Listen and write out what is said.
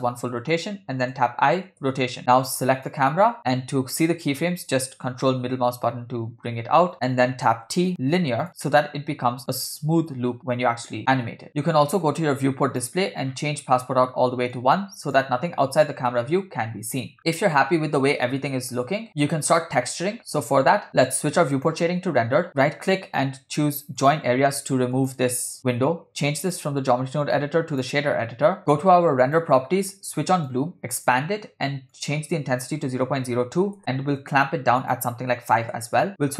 one full rotation and then tap I, rotation. Now select the camera, and to see the keyframes, just control middle mouse button to bring it out and then tap T, linear, so that it becomes a smooth loop when you actually animate it. You can also go to your viewport display and change passport out all the way to 1 so that nothing outside the camera view can be seen. If you're happy with the way everything is looking, you can start texturing. So for that, let's switch our viewport shading to rendered, right click and choose join areas to remove this window. Change this from the geometry node editor to the shader editor. Go to our render properties, switch on bloom, expand it and change the intensity to 0.02, and we'll clamp it down at something like 5 as well. We'll